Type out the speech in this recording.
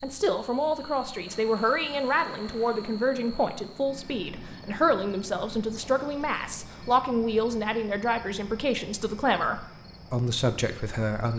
And still from all the cross streets they were hurrying and rattling toward the converging point at full speed, and hurling themselves into the struggling mass, locking wheels and adding their drivers' imprecations to the clamor. On the subject with her